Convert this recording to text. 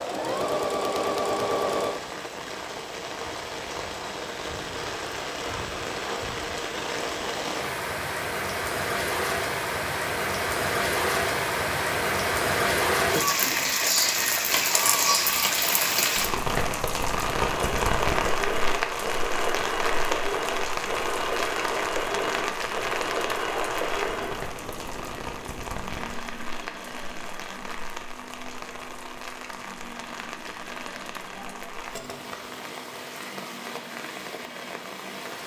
(no speech)